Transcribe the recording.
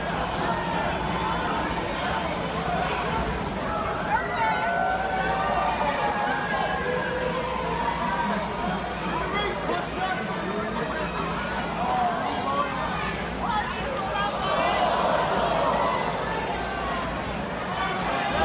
(no speech)